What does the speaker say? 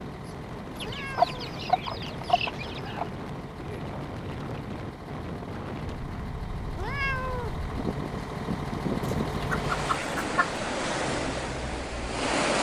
(no speech)